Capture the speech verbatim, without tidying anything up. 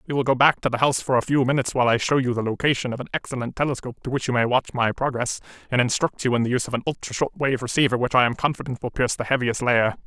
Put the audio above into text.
We will go back to the house for a few minutes while I show you the location of an excellent telescope to which you may watch my progress, and instruct you in the use of an ultra-short-wave receiver which I am confident will pierce the heaviest layer.